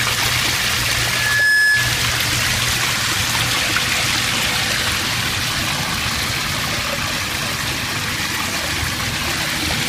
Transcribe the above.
(no speech)